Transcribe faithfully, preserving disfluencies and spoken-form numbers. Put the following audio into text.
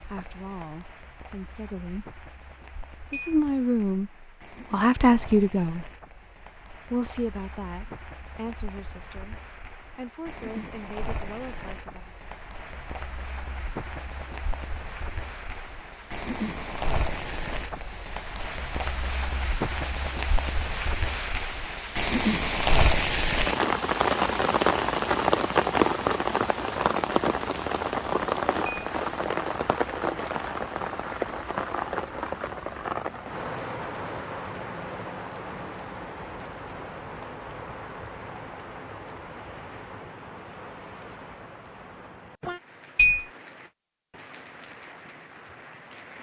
after all, unsteadily. This is my room. I'll have to ask you to go. We'll see about that, answered her sister, and forthwith invaded the lower parts of the house.